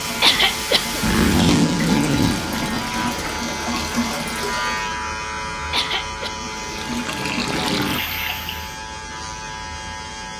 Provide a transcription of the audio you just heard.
(no speech)